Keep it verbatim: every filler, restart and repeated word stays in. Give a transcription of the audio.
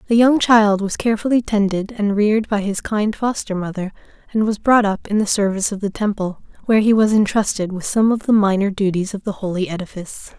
The young child was carefully tended and reared by his kind foster mother and was brought up in the service of the temple, where he was entrusted with some of the minor duties of the holy edifice.